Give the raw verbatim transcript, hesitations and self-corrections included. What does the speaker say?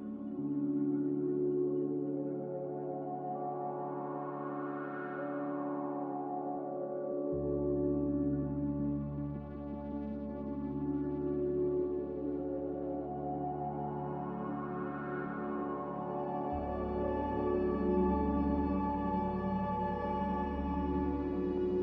(no speech)